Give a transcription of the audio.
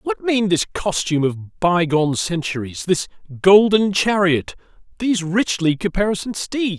What mean this costume of bygone centuries, this golden chariot, these richly caparisoned steeds?